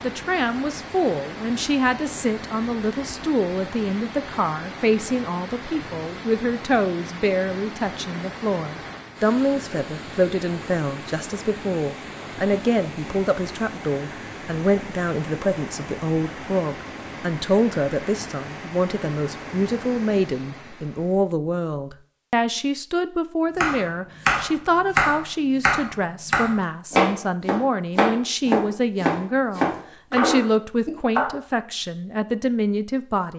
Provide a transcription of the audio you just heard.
The tram was full, and she had to sit on the little stool at the end of the car, facing all the people, with her toes barely touching the floor. Dumpling's feather floated and fell just as before, and again he pulled up his trapdoor and went down into the presence of the old frog, and told her that this time he wanted the most beautiful maiden in all the world. As she stood before the mirror, she thought of how she used to dress for Mass on Sunday morning when she was a young girl, and she looked with quaint affection at the diminutive body